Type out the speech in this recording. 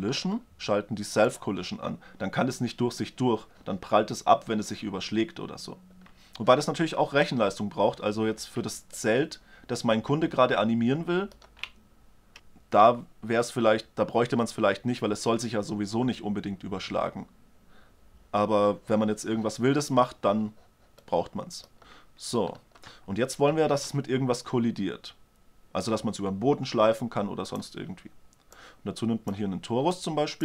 Collision, schalten die Self-Collision an. Dann kann es nicht durch sich durch. Dann prallt es ab, wenn es sich überschlägt oder so. Wobei das natürlich auch Rechenleistung braucht. Also jetzt für das Zelt, das mein Kunde gerade animieren will, da bräuchte man es vielleicht nicht, weil es soll sich ja sowieso nicht unbedingt überschlagen. Aber wenn man jetzt irgendwas Wildes macht, dann braucht man es. So, und jetzt wollen wir, dass es mit irgendwas kollidiert. Also dass man es über den Boden schleifen kann oder sonst irgendwie. Und dazu nimmt man hier einen Torus zum Beispiel.